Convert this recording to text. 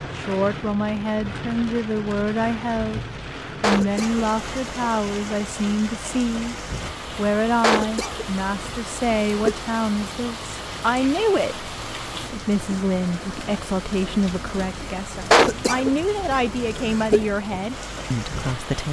Short while my head turned thitherward I held, and many lofty towers I seemed to see. Whereat I, Master, say, what town is this? I knew it! Mrs. Lynde, with exultation of a correct guesser. I knew that idea came out of your head. And across the table.